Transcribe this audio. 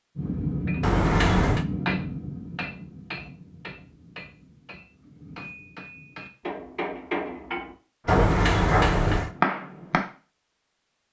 (no speech)